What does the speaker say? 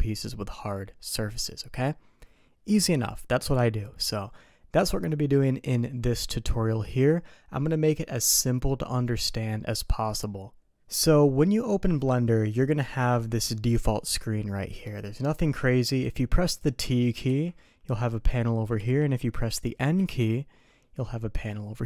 pieces with hard surfaces, okay? Easy enough, that's what I do. So that's what we're going to be doing in this tutorial here. I'm going to make it as simple to understand as possible. So when you open Blender, you're going to have this default screen right here. There's nothing crazy. If you press the T key, you'll have a panel over here, and if you press the N key, you'll have a panel over